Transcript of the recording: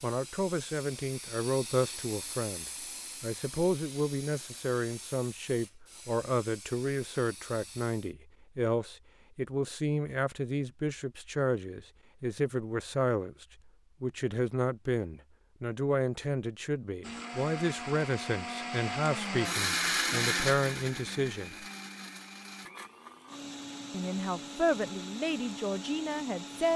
On October 17th, I wrote thus to a friend. I suppose it will be necessary in some shape or other to reassert Tract 90, else it will seem after these bishops' charges as if it were silenced, which it has not been, nor do I intend it should be. Why this reticence and half-speaking and apparent indecision? And how fervently Lady Georgina had said